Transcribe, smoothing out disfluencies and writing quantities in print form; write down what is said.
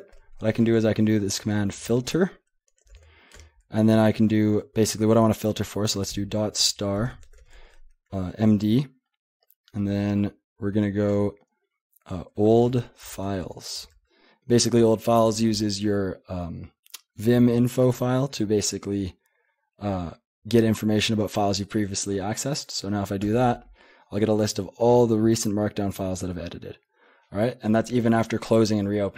what I can do is I can do this command filter, and then I can do basically what I want to filter for. So let's do dot star MD, and then we're going to go old files. Basically, old files uses your Vim info file to basically get information about files you previously accessed. So now if I do that, I'll get a list of all the recent Markdown files that I've edited. All right, and that's even after closing and reopening.